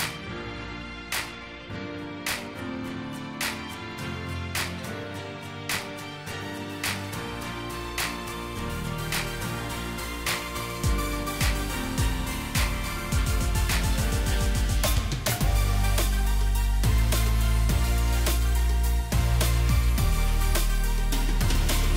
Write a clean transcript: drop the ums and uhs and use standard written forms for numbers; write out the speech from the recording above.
(no speech)